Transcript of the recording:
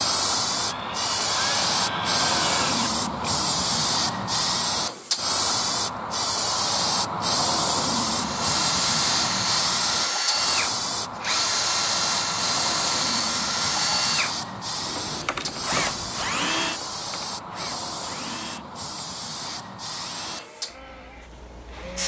(no speech)